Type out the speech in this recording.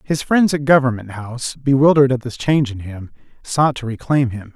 His friends at Government House, bewildered at this change in him, sought to reclaim him.